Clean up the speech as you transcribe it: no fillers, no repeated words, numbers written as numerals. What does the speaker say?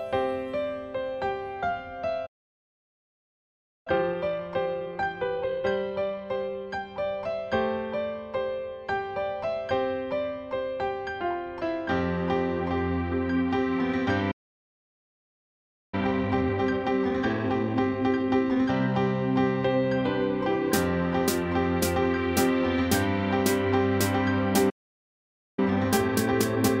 (no speech)